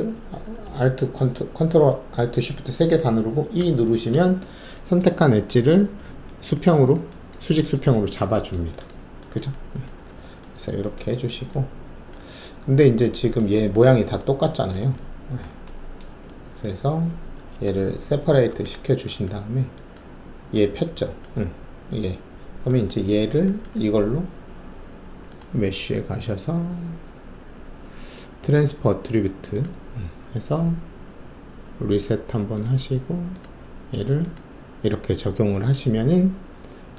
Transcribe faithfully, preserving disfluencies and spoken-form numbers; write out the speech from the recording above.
Alt 컨트롤 Alt Shift 세 개 다 누르고 E 누르시면 선택한 엣지를 수평으로, 수직 수평으로 잡아줍니다. 그죠? 그래서 이렇게 해주시고, 근데 이제 지금 얘 모양이 다 똑같잖아요. 그래서 얘를 세퍼레이트 시켜 주신 다음에 얘 폈죠. 응, 얘. 그러면 이제 얘를 이걸로 메쉬에 가셔서 트랜스퍼 어트리뷰트 해서 리셋 한번 하시고 얘를 이렇게 적용을 하시면은